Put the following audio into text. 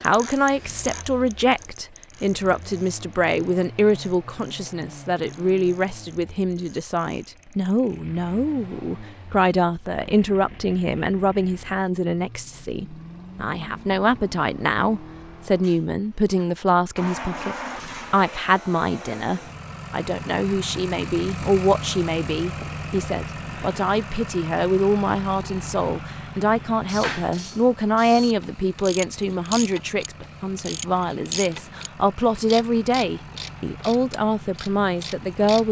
"How can I accept or reject?" interrupted Mr. Bray, with an irritable consciousness that it really rested with him to decide. "No, no," cried Arthur, interrupting him and rubbing his hands in an ecstasy. "I have no appetite now," said Newman, putting the flask in his pocket. "I've had my dinner. I don't know who she may be, or what she may be," he said, "but I pity her with all my heart and soul, and I can't help her, nor can I any of the people against whom 100 tricks, but none so vile as this, are plotted every day." Old Arthur premised that the girl